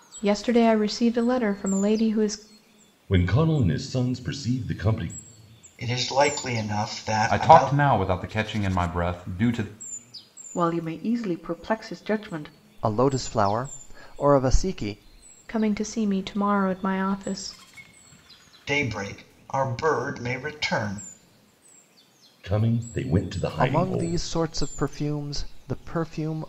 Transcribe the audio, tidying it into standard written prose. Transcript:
Yesterday I received a letter from a lady who is... When Connell and his sons perceived the company... It is likely enough that... I talked now without the catching in my breath, due to... While you may easily perplex his judgment... A lotus flower, or a vasiki... Coming to see me tomorrow at my office. Daybreak, our bird may return. Coming, they went to the hiding hole. Among these sorts of perfumes, the perfume